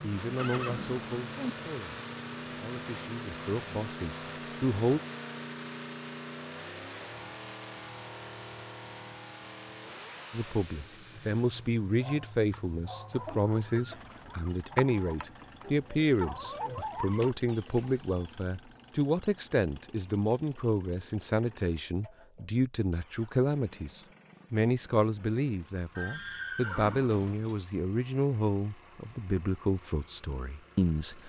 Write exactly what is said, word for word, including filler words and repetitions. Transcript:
even among us so-called scholars. Politics uses work bosses to hold the public. There must be rigid faithfulness to promises and, at any rate, the appearance of promoting the public welfare. To what extent is the modern progress in sanitation due to natural calamities? Many scholars believe, therefore, that Babylonia was the original home of the biblical flood story.